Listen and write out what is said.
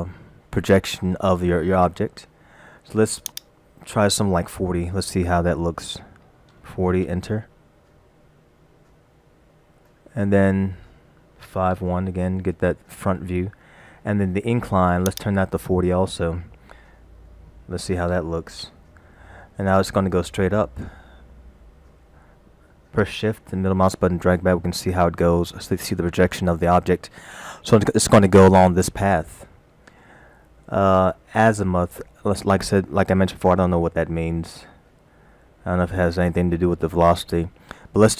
projection of your object. So let's try something like 40. Let's see how that looks. 40, enter. And then 5-1 again, get that front view. And then the incline, let's turn that to 40 also. Let's see how that looks. And now it's going to go straight up. Press shift and middle mouse button, drag back, we can see how it goes. So you see the projection of the object. So it's going to go along this path. Azimuth, like I mentioned before, I don't know what that means. I don't know if it has anything to do with the velocity. But let's